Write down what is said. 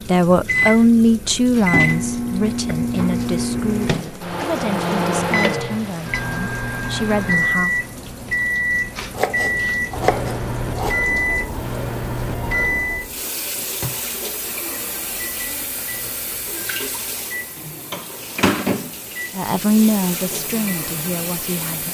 There were only 2 lines written in a discreet, evidently disguised handwriting. She read them half. Her every nerve was strained to hear what he had to